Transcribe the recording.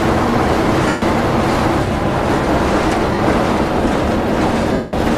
(no speech)